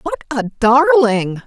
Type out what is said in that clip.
What a darling!